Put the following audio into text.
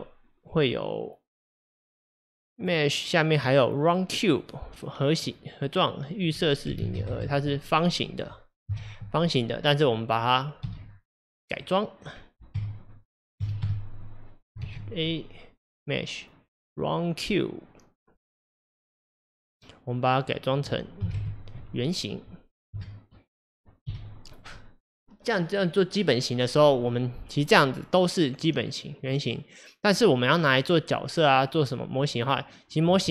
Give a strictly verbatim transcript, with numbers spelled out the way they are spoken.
会有 mesh 下面还有 round cube 核形核状预设是 零点二， 它是方形的，方形的，但是我们把它改装 A mesh round cube， 我们把它改装成圆形。这样这样做基本型的时候，我们其实这样子都是基本型圆形，但是我们要拿来做角色啊，做什么模型的话，其实模型